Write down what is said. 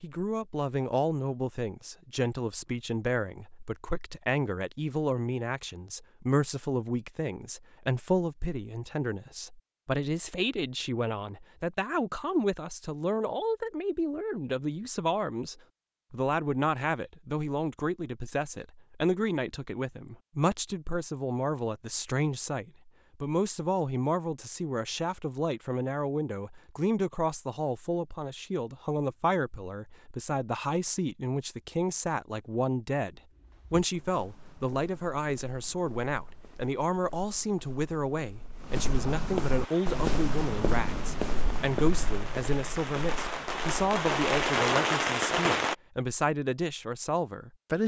He grew up loving all noble things, gentle of speech and bearing, but quick to anger at evil or mean actions, merciful of weak things, and full of pity and tenderness. "But it is fated," she went on, "that thou come with us to learn all that may be learned of the use of arms." But the lad would not have it, though he longed greatly to possess it, and the Green Knight took it with him. Much did Perceval marvel at this strange sight, but most of all he marvelled to see where a shaft of light from a narrow window gleamed across the hall full upon a shield hung on the fire pillar beside the high seat in which the king sat like one dead. When she fell, the light of her eyes and her sword went out, and the armour all seemed to wither away, and she was nothing but an old ugly woman in rags. And ghostly, as in a silver mist, he saw above the altar the likeness of a spear, and beside it a dish or salver.